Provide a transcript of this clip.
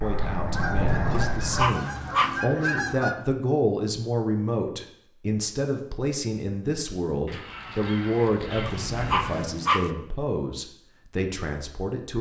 point out, man is the same, only that the goal is more remote. Instead of placing in this world the reward of the sacrifices they impose, they transport it to